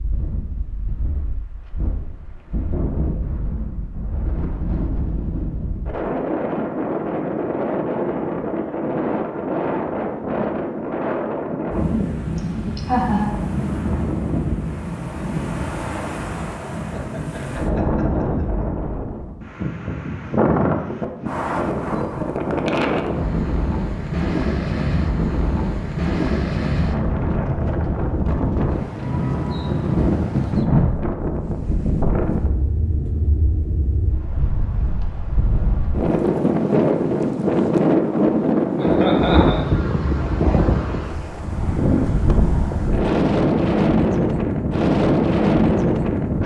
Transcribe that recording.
(no speech)